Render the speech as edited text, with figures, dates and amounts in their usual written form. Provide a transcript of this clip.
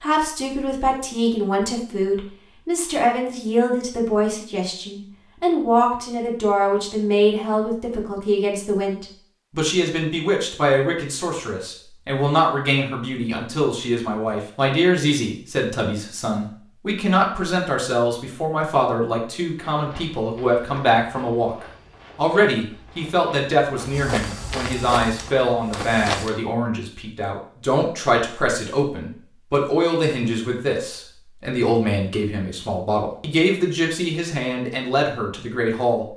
Half stupid with fatigue and want of food, Mr. Evans yielded to the boy's suggestion and walked in at the door which the maid held with difficulty against the wind. "But she has been bewitched by a wicked sorceress, and will not regain her beauty until she is my wife." "My dear Zizi," said Tubby's son, "we cannot present ourselves before my father like two common people who have come back from a walk." Already he felt that death was near him when his eyes fell on the bag where the oranges peeked out. "Don't try to press it open, but oil the hinges with this." And the old man gave him a small bottle. He gave the gypsy his hand and led her to the great hall.